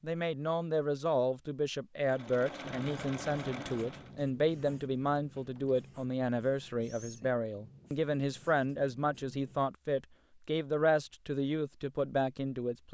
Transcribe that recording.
they made known their resolve to Bishop Eadbert, and he consented to it, and bade them to be mindful to do it on the anniversary of his burial. Given his friend as much as he thought fit, gave the rest to the youth to put back into its place.